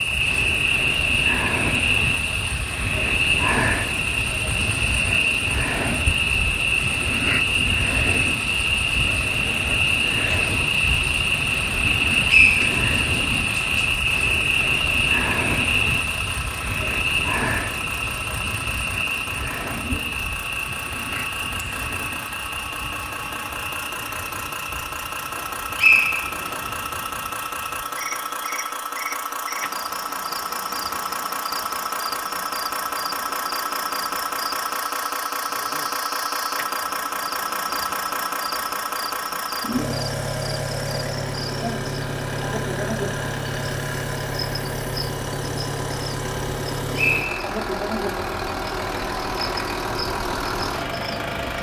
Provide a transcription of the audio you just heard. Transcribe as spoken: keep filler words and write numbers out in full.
(no speech)